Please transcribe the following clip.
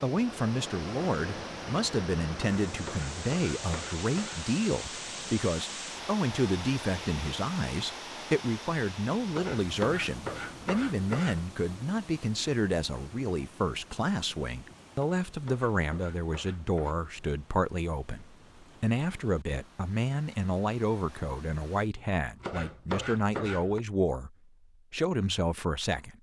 A wink from Mr. Lord must have been intended to convey a great deal, because, owing to the defect in his eyes, it required no little exertion, and even then could not be considered as a really first-class wink. To the left of the veranda there was a door stood partly open, and after a bit a man in a light overcoat and a white hat, like Mr. Knightley always wore, showed himself for a second.